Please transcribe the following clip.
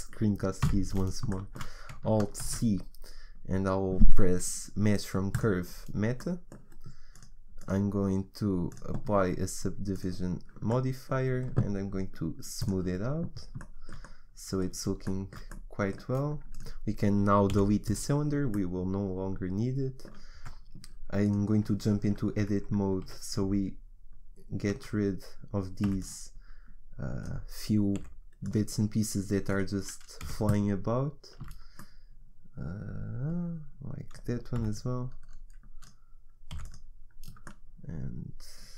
screencast keys once more. Alt C, and I'll press mesh from curve meta. I'm going to apply a subdivision modifier, and I'm going to smooth it out so it's looking quite well. We can now delete the cylinder, we will no longer need it. I'm going to jump into edit mode so we get rid of these few bits and pieces that are just flying about, like that one as well. And